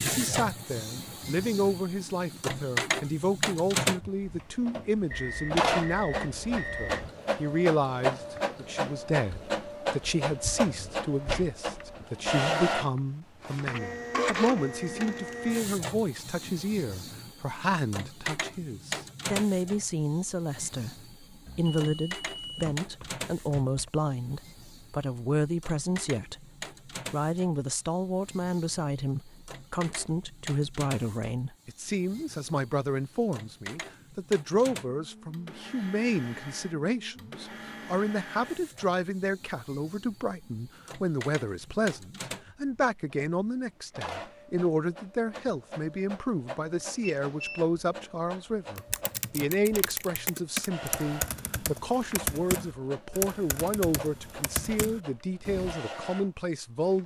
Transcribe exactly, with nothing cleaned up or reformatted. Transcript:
He sat there, living over his life with her, and evoking alternately the two images in which he now conceived her. He realized that she was dead, that she had ceased to exist, that she had become a memory. At moments he seemed to feel her voice touch his ear, her hand touch his. Then may be seen Celesta, invalided, bent, and almost blind, but of worthy presence yet, riding with a stalwart man beside him, constant to his bridle rein. It seems, as my brother informs me, that the drovers, from humane considerations, are in the habit of driving their cattle over to Brighton when the weather is pleasant, and back again on the next day, in order that their health may be improved by the sea air which blows up Charles River. The inane expressions of sympathy, the cautious words of a reporter won over to conceal the details of a commonplace vulgar